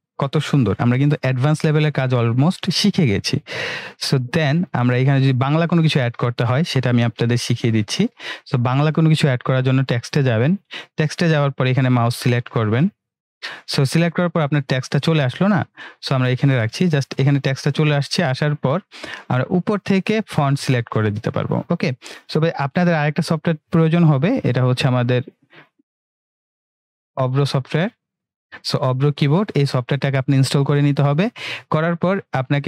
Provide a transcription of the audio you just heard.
কত সুন্দর, আমরা কিন্তু অ্যাডভান্স লেভেলের কাজ অলমোস্ট শিখে গেছি। সো দেন আমরা এখানে যদি বাংলা কোনো কিছু অ্যাড করতে হয় সেটা আমি আপনাদের শিখিয়ে দিচ্ছি। সো বাংলা কোনো কিছু অ্যাড করার জন্য টেক্সটে যাবেন, টেক্সটে যাওয়ার পর এখানে মাউস সিলেক্ট করবেন। সো সিলেক্ট করার পর আপনার টেক্সটটা চলে আসলো না, সো আমরা এখানে রাখছি, জাস্ট এখানে টেক্সটটা চলে আসছে। আসার পর আমরা উপর থেকে ফন্ট সিলেক্ট করে দিতে পারবো। ওকে, সো আপনাদের আরেকটা সফটওয়্যার প্রয়োজন হবে, এটা হচ্ছে আমাদের Avro software. So Avro keyboard, এই সফটওয়্যারটাকে আপনি ইনস্টল করে নিতে হবে। করার পর আপনাকে